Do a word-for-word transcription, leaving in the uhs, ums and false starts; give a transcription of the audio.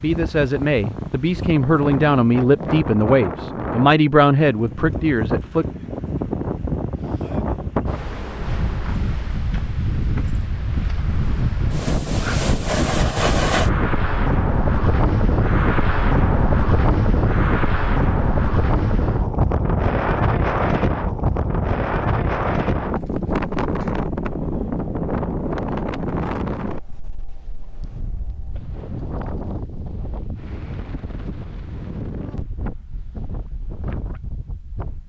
Be this as it may, the beast came hurtling down on me lip deep in the waves, a mighty brown head with pricked ears that flicked